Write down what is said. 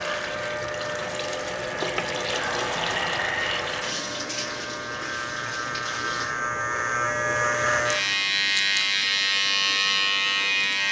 (no speech)